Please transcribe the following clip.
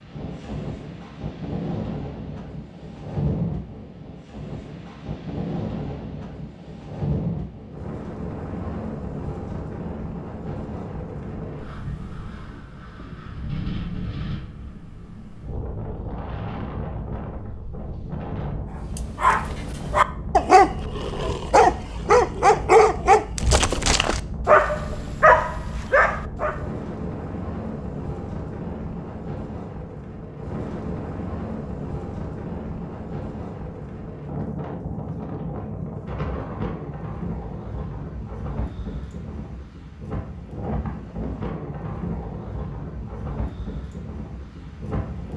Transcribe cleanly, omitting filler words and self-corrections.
(no speech)